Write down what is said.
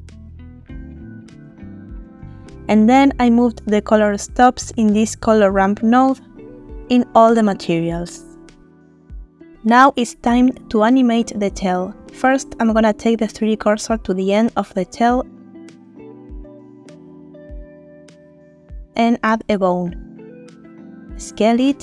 And then I moved the color stops in this color ramp node in all the materials. Now it's time to animate the tail. First, I'm gonna take the 3D cursor to the end of the tail and add a bone. Scale it